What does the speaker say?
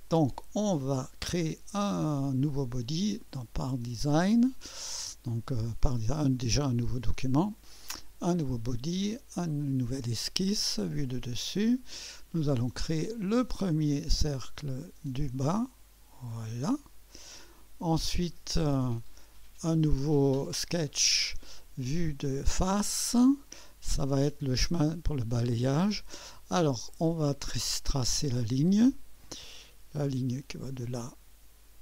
Donc on va créer un nouveau body dans Part Design. Donc déjà un nouveau document, un nouveau body, une nouvelle esquisse vue de dessus. Nous allons créer le premier cercle du bas, voilà. Ensuite un nouveau sketch vue de face, ça va être le chemin pour le balayage. Alors on va tracer la ligne qui va de là